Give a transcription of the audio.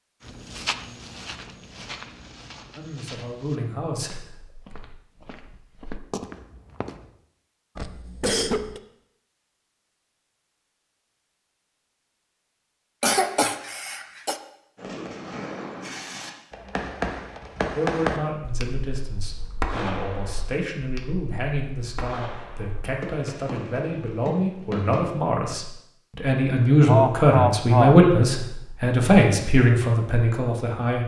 Evidence of our ruling house. Silver mountains in the distance, an almost stationary moon hanging in the sky, the cacti-studded valley below me were none of Mars. Any unusual occurrence we may witness, and a face peering from the pinnacle of the high,